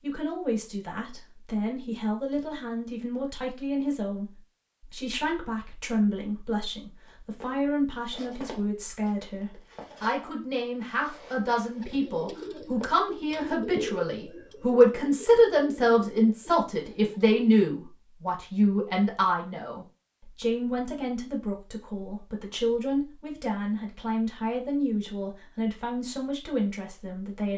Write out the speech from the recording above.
"You can always do that." Then he held the little hand even more tightly in his own. She shrank back, trembling, blushing. The fire and passion of his words scared her. "I could name 6 people who come here habitually who would consider themselves insulted if they knew what you and I know." Jane went again to the brook to call, but the children, with Dan, had climbed higher than usual and had found so much to interest them that they had